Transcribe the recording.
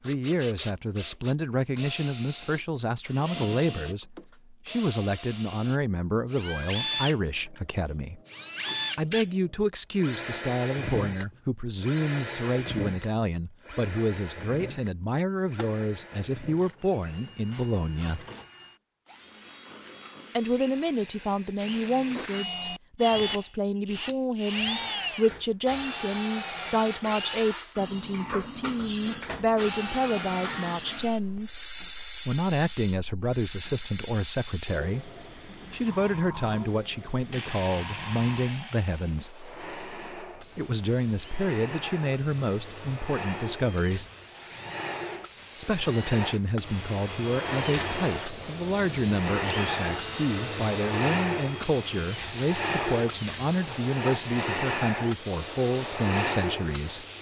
3 years after the splendid recognition of Miss Herschel's astronomical labors, she was elected an honorary member of the Royal Irish Academy. I beg you to excuse the style of a foreigner who presumes to write you in Italian, but who is as great an admirer of yours as if he were born in Bologna. And within a minute he found the name he wanted. There it was plainly before him. Richard Jenkins, died March 8, 1715, buried in Paradise March 10. When not acting as her brother's assistant or secretary, she devoted her time to what she quaintly called minding the heavens. It was during this period that she made her most important discoveries. Special attention has been called to her as a type of the larger number of her sex who, by their learning and culture, graced the courts and honored the universities of her country for full 10 centuries.